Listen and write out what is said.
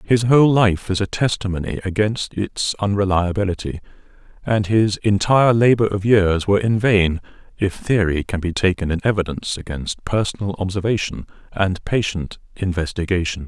His whole life is a testimony against its unreliability, and his entire labour of years were in vain if theory can be taken in evidence against personal observation and patient investigation.